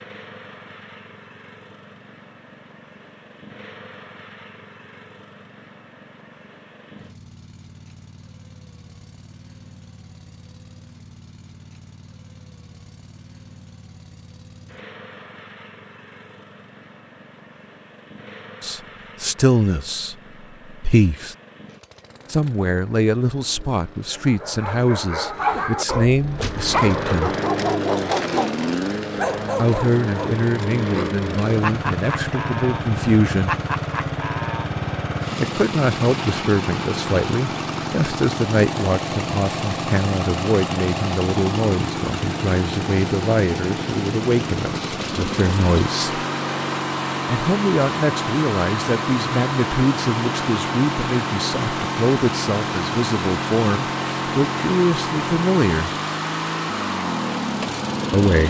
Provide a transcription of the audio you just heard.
Stillness, peace. Somewhere lay a little spot with streets and houses. Its name escaped him. Outer and inner mingled in violent, inexplicable confusion. It could not help disturbing her slightly, just as the night watchman often cannot avoid making a little noise while he drives away the rioters who would awaken us with their noise. And when we ought next realize that these magnitudes in which this group energy sought to clothe itself as visible form were curiously familiar. Away.